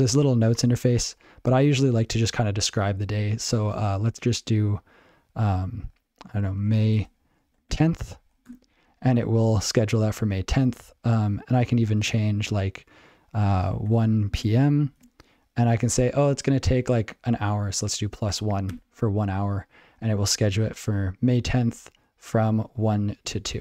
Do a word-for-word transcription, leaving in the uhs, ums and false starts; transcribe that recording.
this little notes interface, but I usually like to just kind of describe the day. So uh, let's just do, um, I don't know, May tenth, and it will schedule that for May tenth. Um, and I can even change like uh, one P M and I can say, oh, it's going to take like an hour. So let's do plus one for one hour, and it will schedule it for May tenth from one to two.